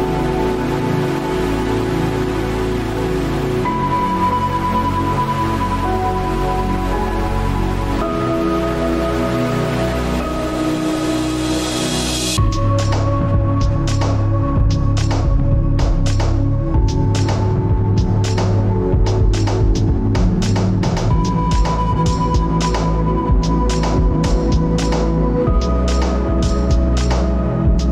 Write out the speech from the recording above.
(no speech)